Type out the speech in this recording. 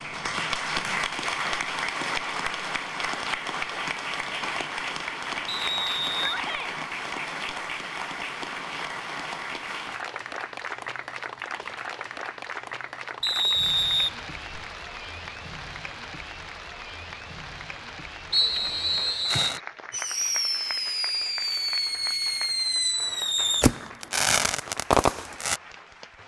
(no speech)